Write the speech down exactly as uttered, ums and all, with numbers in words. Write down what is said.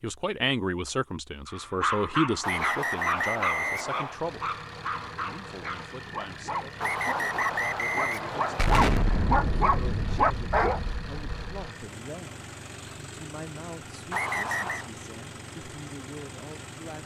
He was quite angry with circumstances for so heedlessly inflicting on Giles a second trouble. Painful when inflicted by himself. My mouth, sweet kisses, he said, keeping the word all black